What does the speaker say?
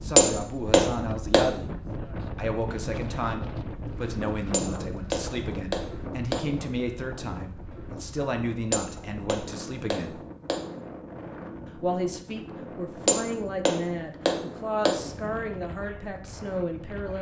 Sorry, Abu Hassan al-Ziyadi. I awoke a second time, but knowing thee not, I went to sleep again. And he came to me a third time, but still I knew thee not, and went to sleep again. While his feet were flying like mad, the claws scarring the hard-packed snow in parallel